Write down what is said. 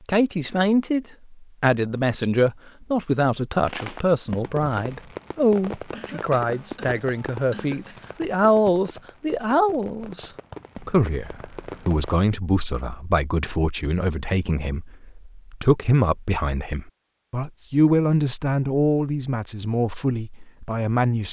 Katie's fainted," added the messenger, not without a touch of personal pride. "Oh," she cried, staggering to her feet, "the owls, the owls!" Courier, who was going to Bussorah, by good fortune overtaking him, took him up behind him. "But you will understand all these matters more fully by a MS.